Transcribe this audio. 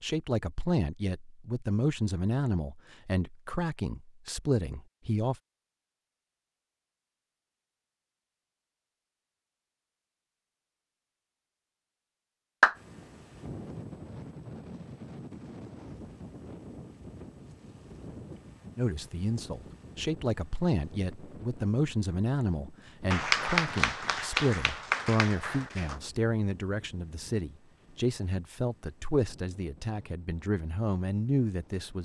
shaped like a plant, yet with the motions of an animal, and cracking, splitting. He often noticed the insult, shaped like a plant, yet with the motions of an animal, and cracking, splitting. They were on their feet now, staring in the direction of the city. Jason had felt the twist as the attack had been driven home and knew that this was